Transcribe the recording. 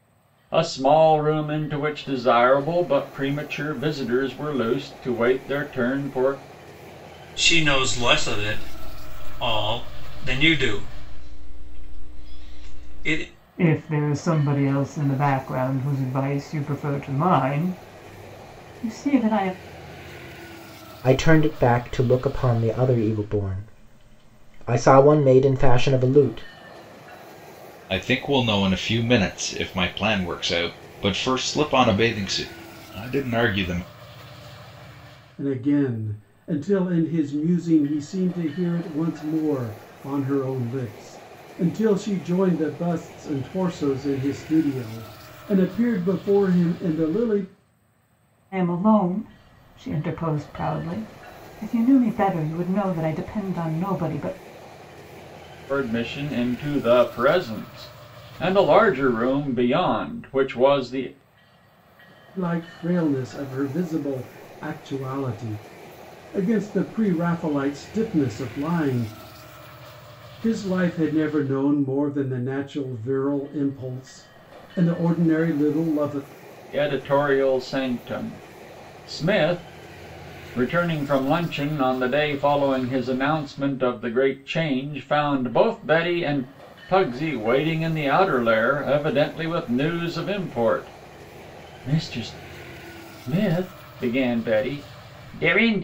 A small room into which desirable but premature visitors were loosed to wait their turn for... She knows less of it all than you do. If there is somebody else in the background whose advice you prefer to mine... You see that I have... I turned it back to look upon the other evil-born. I saw one made in fashion of a lute. I think we'll know in a few minutes if my plan works out, but first slip on a bathing suit. I didn't argue them. And again, until in his musing he seemed to hear it once more on her own lips, until she joined the busts and torsos in his studio, and appeared before him in the lily... I am alone, she interposed proudly. If you knew me better, you would know that I depend on nobody but... for admission into the presence, and a larger room beyond, which was the like frailness of her visible actuality, against the pre-Raphaelite stiffness of lying. His life had never known more than the natural virile impulse and the ordinary little love of editorial sanctum. Smith, returning from luncheon on the day following his announcement of the great change, found both Betty and Pugsy waiting in the outer lair, evidently with news of import. "Mr. Smith," began Betty. "They're in